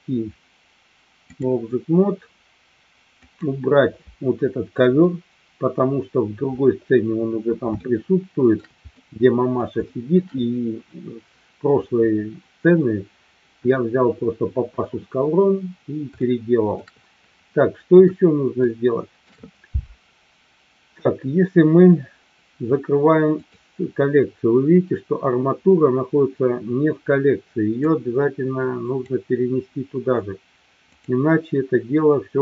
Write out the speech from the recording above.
и Object Mode убрать вот этот ковер, потому что в другой сцене он уже там присутствует, где мамаша сидит, и с прошлой сцены я взял просто папашу с ковром и переделал. Так, что еще нужно сделать? Так, если мы закрываем коллекцию, вы видите, что арматура находится не в коллекции. Ее обязательно нужно перенести туда же. Иначе это дело все